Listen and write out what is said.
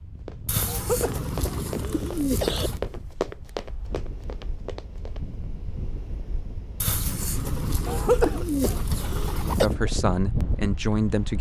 Of her son and joined them together.